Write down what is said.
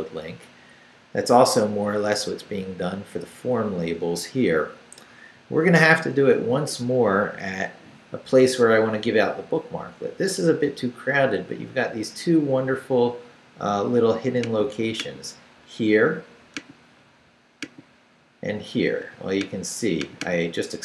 link. That's also more or less what's being done for the form labels here. We're going to have to do it once more at a place where I want to give out the bookmarklet. This is a bit too crowded, but you've got these two wonderful little hidden locations here and here. Well, you can see I just